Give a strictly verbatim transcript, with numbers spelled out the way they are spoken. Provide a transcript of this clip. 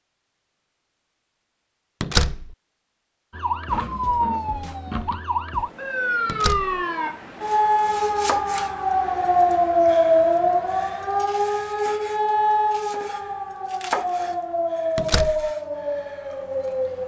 (no speech)